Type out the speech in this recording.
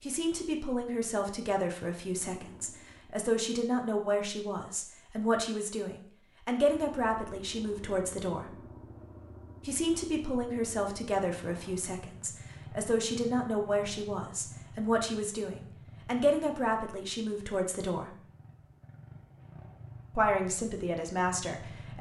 She seemed to be pulling herself together for a few seconds, as though she did not know where she was and what she was doing, and getting up rapidly, she moved towards the door. She seemed to be pulling herself together for a few seconds, as though she did not know where she was and what she was doing, and getting up rapidly, she moved towards the door. Acquiring sympathy at his master,